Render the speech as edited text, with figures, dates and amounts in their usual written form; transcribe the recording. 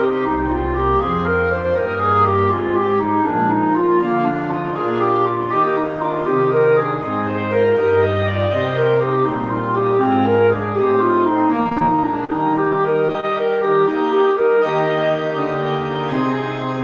(no speech)